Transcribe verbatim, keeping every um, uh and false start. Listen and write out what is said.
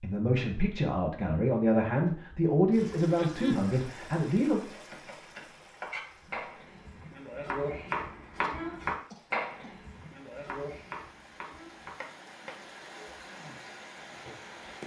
In the motion picture art gallery, on the other hand, the audience is around two hundred, and these are...